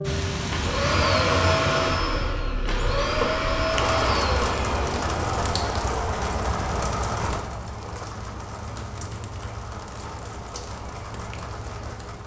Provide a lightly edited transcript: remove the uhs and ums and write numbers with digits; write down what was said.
(no speech)